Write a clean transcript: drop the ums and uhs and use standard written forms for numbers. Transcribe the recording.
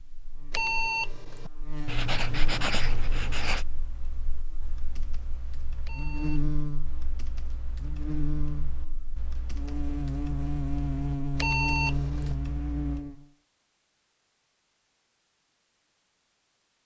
(no speech)